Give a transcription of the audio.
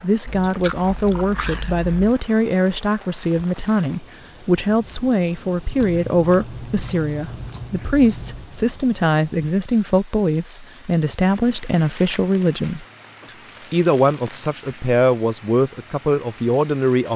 This god was also worshipped by the military aristocracy of Mitanni, which held sway for a period over Assyria. The priests systematized existing folk beliefs and established an official religion. Either one of such a pair was worth a couple of the ordinary